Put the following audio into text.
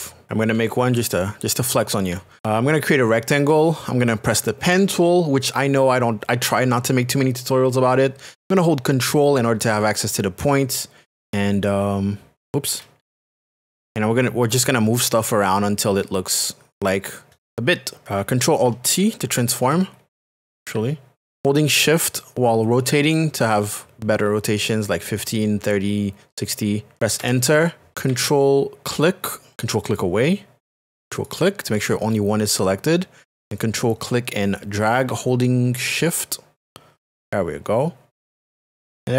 I'm going to make one just to flex on you. I'm going to create a rectangle. I'm going to press the pen tool, which I know I try not to make too many tutorials about it. I'm going to hold Control in order to have access to the points. And oops. And we're just going to move stuff around until it looks like a bit. Control Alt T to transform. Actually, holding Shift while rotating to have better rotations like 15, 30, 60. Press Enter. Control click away, Control click to make sure only one is selected, and Control click and drag holding Shift. There we go. And